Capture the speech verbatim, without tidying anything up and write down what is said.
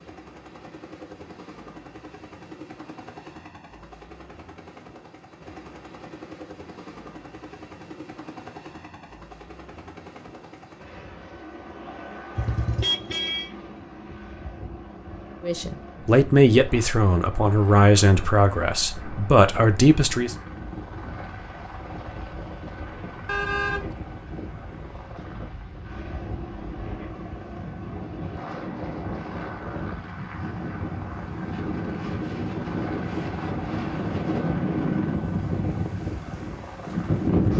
Light may yet be thrown upon her rise and progress, but our deepest reason...